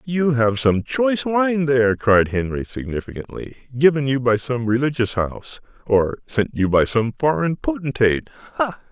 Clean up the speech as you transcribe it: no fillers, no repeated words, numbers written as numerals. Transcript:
"You have some choice wine there," cried Henry significantly, "given you by some religious house, or sent you by some foreign potentate. Ha!